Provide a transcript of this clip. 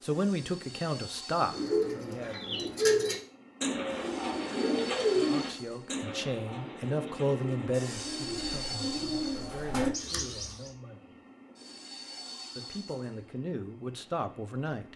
So when we took account of stock, we had ox yoke and chain, enough clothing embedded to keep his company, very much food and no money. The people in the canoe would stop overnight.